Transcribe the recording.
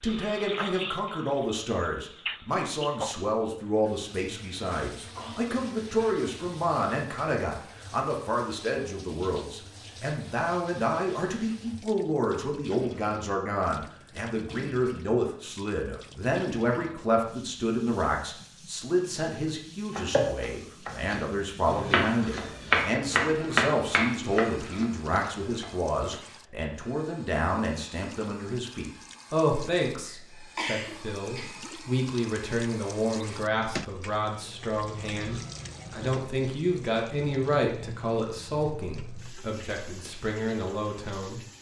Tentagon, I have conquered all the stars. My song swells through all the space besides. I come victorious from Mon and Kanaga on the farthest edge of the worlds. And thou and I are to be equal lords when the old gods are gone, and the green earth knoweth Slid. Then into every cleft that stood in the rocks, Slid sent his hugest wave, and others followed behind it. And Slid himself seized hold of huge rocks with his claws, and tore them down and stamped them under his feet. "Oh, thanks," said Phil, weakly returning the warm grasp of Rod's strong hand. "I don't think you've got any right to call it sulking," objected Springer in a low tone.